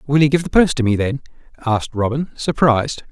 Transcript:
"Will you give the purse to me, then?" asked Robin, surprised.